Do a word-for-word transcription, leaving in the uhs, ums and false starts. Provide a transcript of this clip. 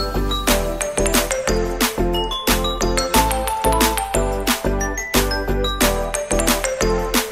(no speech)